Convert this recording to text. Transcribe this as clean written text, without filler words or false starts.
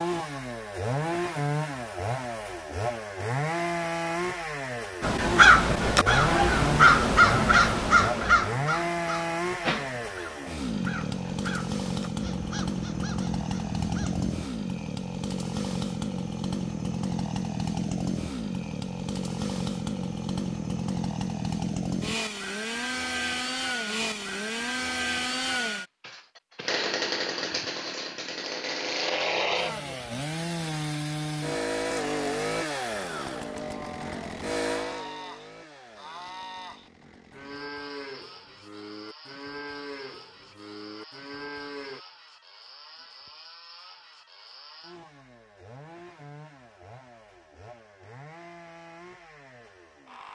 (no speech)